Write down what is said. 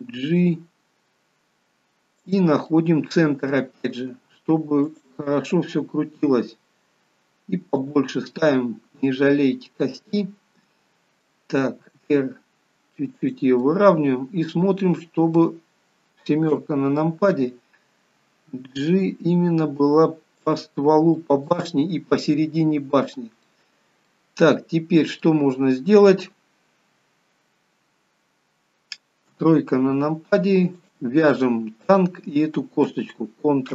G. И находим центр опять же, чтобы хорошо все крутилось. И побольше ставим, не жалейте кости. Так, R. Чуть-чуть ее выравниваем. И смотрим, чтобы семерка на нампаде G именно была по стволу, по башне и посередине башни. Так, теперь что можно сделать? Тройка на нампаде. Вяжем танк и эту косточку. Ctrl